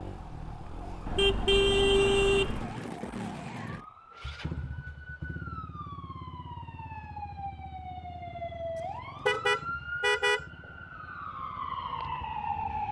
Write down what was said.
(no speech)